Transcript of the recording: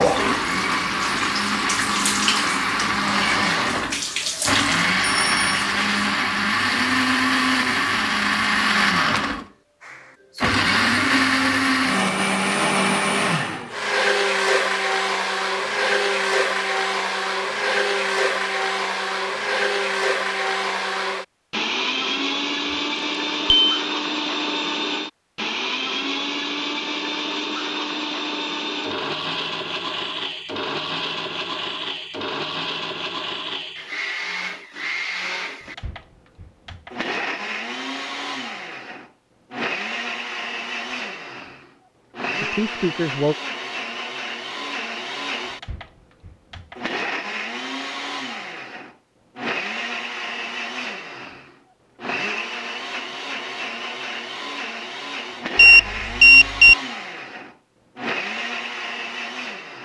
Two speakers woke.